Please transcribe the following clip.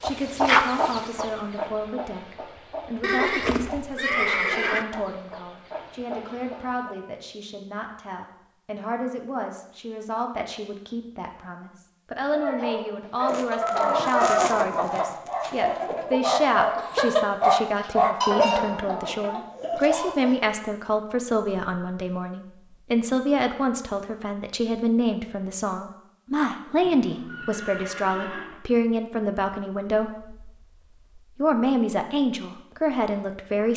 She could see a tall officer on the forward deck, and without an instant's hesitation she ran toward him, calling. She had declared proudly that she should not tell, and hard as it was, she resolved that she would keep that promise. But Elinor Mayhew and all the rest of them shall be sorry for this. Yes, they shall, she sobbed as she got to her feet and turned toward the shore. Grace and Mammy Esther called for Sylvia on Monday morning, and Sylvia at once told her friend that she had been named from the song. "My landy," whispered Estralla, peering in from the balcony window. "Your Mammy's a angel." Her head and looked very